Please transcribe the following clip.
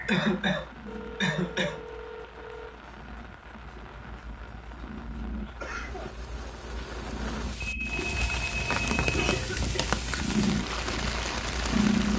(no speech)